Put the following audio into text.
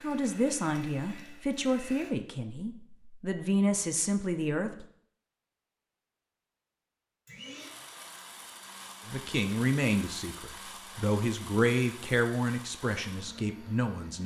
How does this idea fit your theory, Kinney? That Venus is simply the Earth? The king remained a secret, though his grave, careworn expression escaped no one's notice.